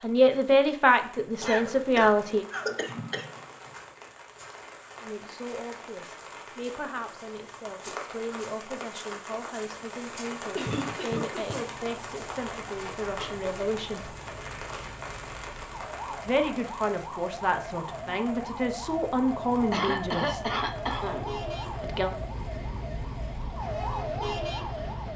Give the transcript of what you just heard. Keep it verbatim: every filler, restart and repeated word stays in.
And yet the very fact that the sense of reality makes so obvious may perhaps in itself explain the opposition Hull House has encountered when it expressed its sympathy with the Russian Revolution. Very good fun, of course, that sort of thing, but it is so uncommon dangerous. Good girl.